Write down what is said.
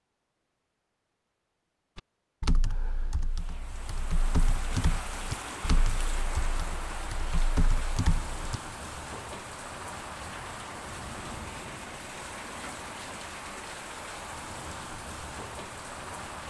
(no speech)